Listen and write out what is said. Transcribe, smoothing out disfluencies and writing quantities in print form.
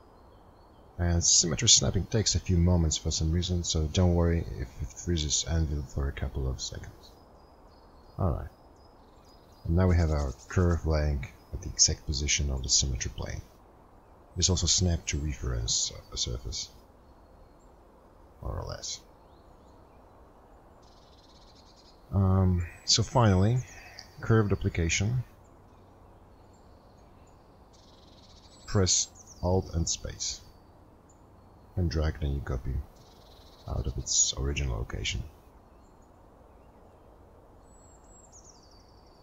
And symmetry snapping takes a few moments for some reason, so don't worry if it freezes Anvil for a couple of seconds. Alright. And now we have our curve laying at the exact position of the symmetry plane. This also snapped to reference a surface, more or less. So finally, curve duplication. Press Alt and Space and drag the new copy out of its original location.